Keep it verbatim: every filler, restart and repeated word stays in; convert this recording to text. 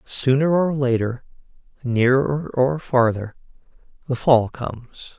Sooner or later, nearer or farther, the fall comes.